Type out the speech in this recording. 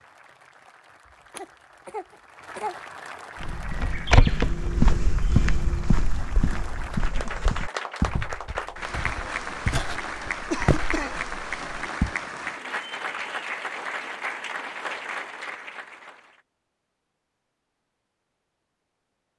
(no speech)